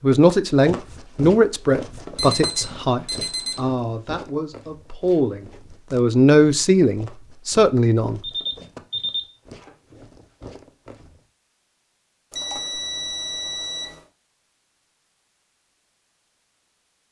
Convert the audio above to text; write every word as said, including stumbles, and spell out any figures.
was not its length, nor its breadth, but its height. Ah, that was appalling. There was no ceiling, certainly none.